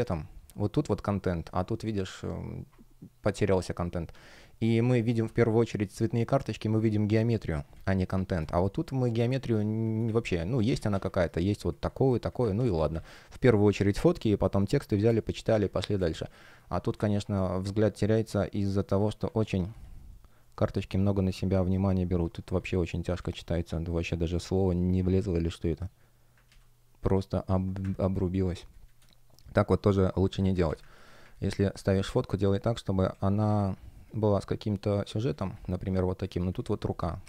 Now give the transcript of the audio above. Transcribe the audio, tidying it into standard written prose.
Вот тут вот контент, а тут, видишь, потерялся контент. И мы видим в первую очередь цветные карточки, мы видим геометрию, а не контент. А вот тут мы геометрию вообще, ну, есть она какая-то, есть вот такое, ну и ладно. В первую очередь фотки, и потом тексты взяли, почитали и пошли дальше. А тут, конечно, взгляд теряется из-за того, что очень карточки много на себя внимания берут. Тут вообще очень тяжко читается, вообще даже слово не влезло или что это. Просто обрубилось. Так вот тоже лучше не делать. Если ставишь фотку, делай так, чтобы она была с каким-то сюжетом, например, вот таким, но тут вот рука.